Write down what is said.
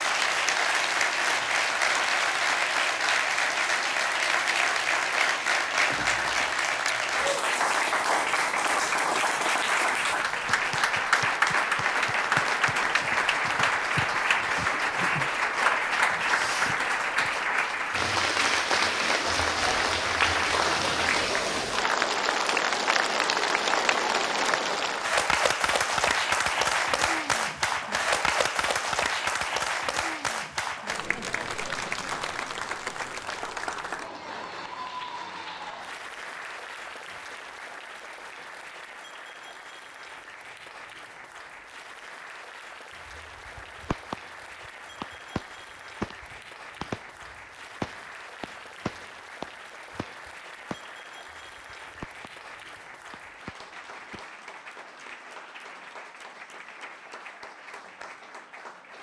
(no speech)